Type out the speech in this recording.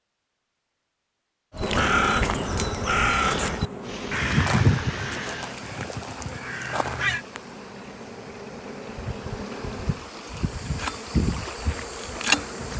(no speech)